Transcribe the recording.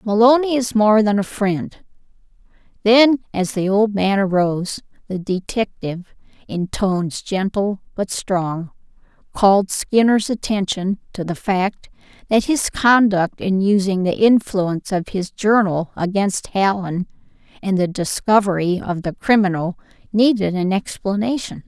Maloney is more than a friend." Then, as the old man arose, the detective, in tones gentle but strong, called Skinner's attention to the fact that his conduct in using the influence of his journal against Hallen and the discovery of the criminal needed an explanation.